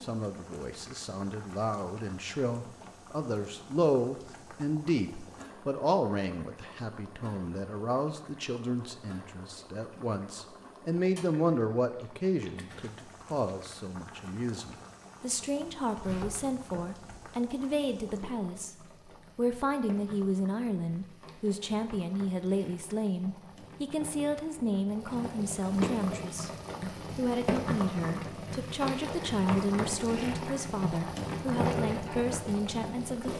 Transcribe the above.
Some of the voices sounded loud and shrill, others low and deep, but all rang with a happy tone that aroused the children's interest at once and made them wonder what occasion could cause so much amusement. The strange harper was sent for and conveyed to the palace, where, finding that he was in Ireland, whose champion he had lately slain, he concealed his name and called himself Tramtris, who had accompanied her, took charge of the child and restored him to his father, who had at length burst the enchantments of the